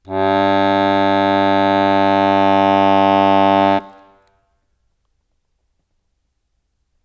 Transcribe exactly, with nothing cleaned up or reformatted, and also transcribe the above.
(no speech)